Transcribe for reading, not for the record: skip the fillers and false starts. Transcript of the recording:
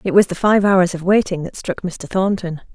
It was the 5 hours of waiting that struck Mr. Thornton.